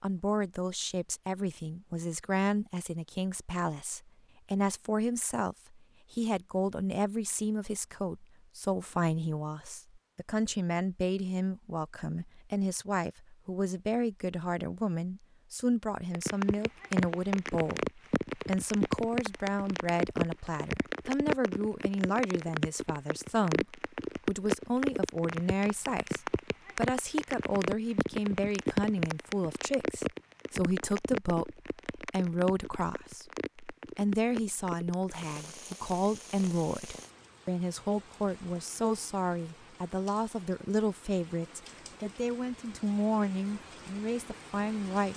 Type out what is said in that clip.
On board those ships everything was as grand as in a king's palace, and as for himself, he had gold on every seam of his coat, so fine he was. The countryman bade him welcome, and his wife, who was a very good-hearted woman, soon brought him some milk in a wooden bowl, and some coarse brown bread on a platter. Tom never grew any larger than his father's thumb, which was only of ordinary size. But as he got older, he became very cunning and full of tricks. So he took the boat and rowed across. And there he saw an old hag who called and roared. And his whole court was so sorry at the loss of their little favorites that they went into mourning and raised a fine white